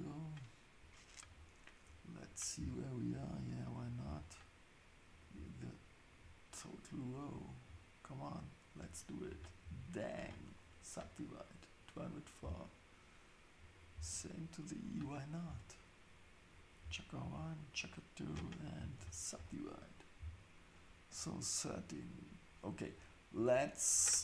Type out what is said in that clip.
So let's see where we are. Yeah, why not? The total row. Come on, let's do it. Dang, subdivide 204. Same to the E, why not? Checker 1, checker 2, and subdivide. So 13. Okay, let's